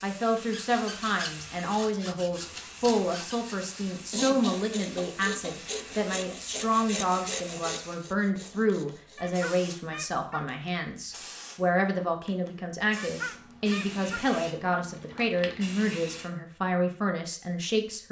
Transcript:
I fell through several times, and always into holes full of sulfur steam so malignantly acid that my strong dogskin gloves were burned through as I raised myself on my hands. Wherever the volcano becomes active, it is because Pele, the goddess of the crater, emerges from her fiery furnace and shakes